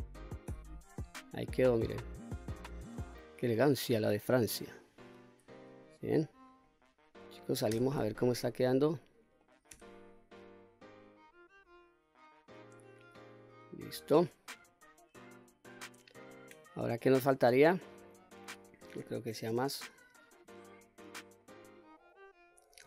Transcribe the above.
Ahí quedó, miren. Qué elegancia la de Francia. Bien. Chicos, salimos a ver cómo está quedando. Listo. Ahora, ¿qué nos faltaría? Yo creo que sea más.